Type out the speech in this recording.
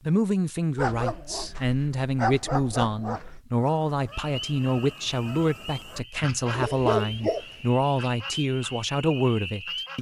The moving finger writes, and having writ moves on, nor all thy piety nor wit shall lure it back to cancel half a line, nor all thy tears wash out a word of it.